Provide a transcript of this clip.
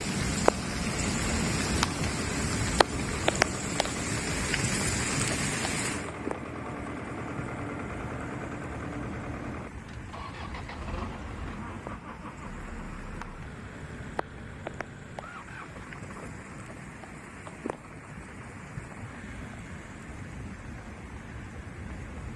(no speech)